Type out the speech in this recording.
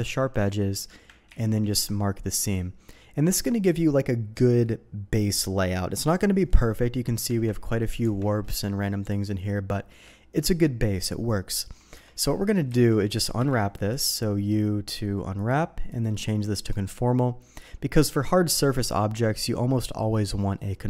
the sharp edges, and then just mark the seam. And this is going to give you like a good base layout. It's not going to be perfect. You can see we have quite a few warps and random things in here, but it's a good base. It works. So what we're going to do is just unwrap this. So U to unwrap, and then change this to conformal. Because for hard surface objects, you almost always want a conformal